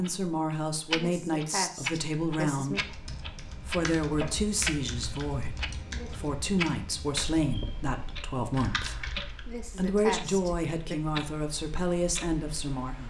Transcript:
and Sir Marhaus were made knights of the Table Round, for there were 2 sieges void, for 2 knights were slain that 12 months. And great joy had King Arthur of Sir Pelleas and of Sir Marhaus.